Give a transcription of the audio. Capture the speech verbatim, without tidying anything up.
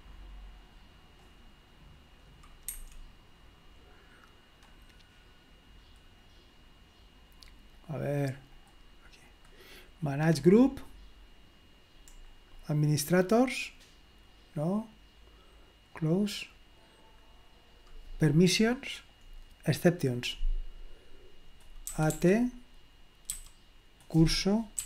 A ver, aquí. Manage Group, Administrators, no, Close, Permissions, Exceptions, A T, curso,